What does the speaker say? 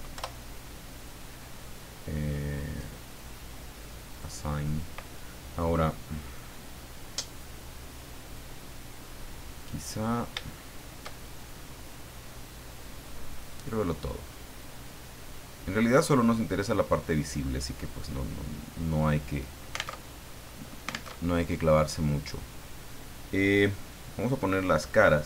Assign. Ahora, quizá quiero verlo todo. En realidad solo nos interesa la parte visible, así que pues no hay que clavarse mucho. Vamos a poner las caras.